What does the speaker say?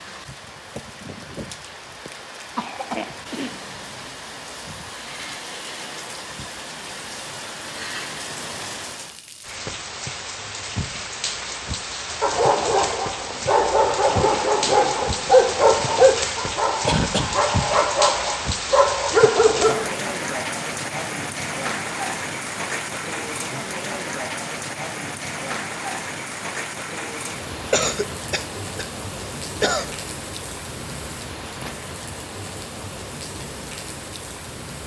(no speech)